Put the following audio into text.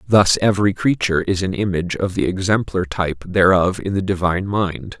Thus every creature is an image of the exemplar type thereof in the divine mind.